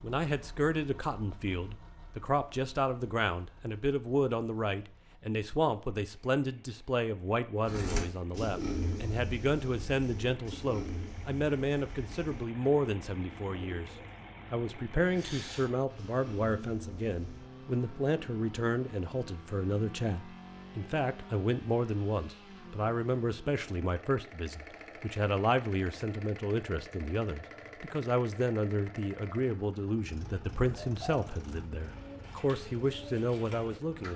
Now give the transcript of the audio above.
When I had skirted a cotton field, the crop just out of the ground, and a bit of wood on the right, and a swamp with a splendid display of white water lilies on the left, and had begun to ascend the gentle slope, I met a man of considerably more than 74 years. I was preparing to surmount the barbed wire fence again, when the planter returned and halted for another chat. In fact, I went more than once, but I remember especially my first visit, which had a livelier sentimental interest than the others, because I was then under the agreeable delusion that the prince himself had lived there. Of course, he wished to know what I was looking